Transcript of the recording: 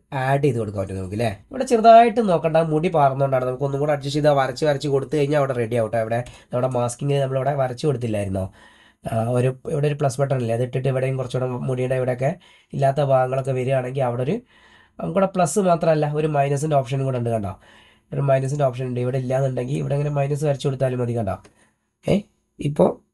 Add ചെയ്ത് കൊടുക്കാൻ പറ്റും നമുക്ക് അല്ലേ. ഇവിടെ ചെറുതായിട്ട് നോക്കണ്ട, മുടി പാർന്നുകൊണ്ടാണ്. നമുക്ക് ഒന്നും കൂടെ അഡ്ജസ്റ്റ് ചെയ്താൽ വരച്ച് കൊടുത്തു കഴിഞ്ഞാൽ അവിടെ റെഡി ആവട്ടെ. ഇവിടെ നമ്മുടെ മാസ്കിങ് നമ്മളിവിടെ വരച്ച് കൊടുത്തില്ലായിരുന്നോ, ഇവിടെ ഒരു പ്ലസ് ബട്ടൺ ഇല്ലേ, അതിട്ടിട്ട് ഇവിടെയും കുറച്ചുകൂടെ മുടിയുടെ ഇവിടെയൊക്കെ ഇല്ലാത്ത ഭാഗങ്ങളൊക്കെ വരികയാണെങ്കിൽ അവിടെ നമുക്കിവിടെ പ്ലസ് മാത്രമല്ല ഒരു മൈനസിൻ്റെ ഓപ്ഷനും കൂടെ ഉണ്ട്. കണ്ടോ, ഒരു മൈനസിൻ്റെ ഓപ്ഷൻ ഉണ്ട്. ഇവിടെ ഇല്ലാന്നുണ്ടെങ്കിൽ ഇവിടെ ഇങ്ങനെ മൈനസ് വരച്ച് കൊടുത്താലും മതി. കണ്ടോ, ഇപ്പോൾ